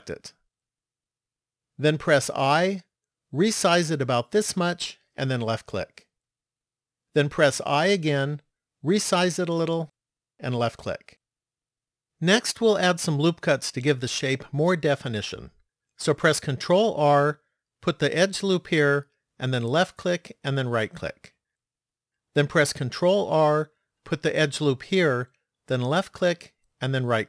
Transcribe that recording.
it. Then press I, resize it about this much, and then left-click. Then press I again, resize it a little, and left-click. Next, we'll add some loop cuts to give the shape more definition. So press Ctrl-R, put the edge loop here, and then left-click, and then right-click. Then press Ctrl-R, put the edge loop here, then left-click, and then right-click.